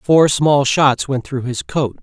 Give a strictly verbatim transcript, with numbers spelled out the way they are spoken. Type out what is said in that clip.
Four small shots went through his coat,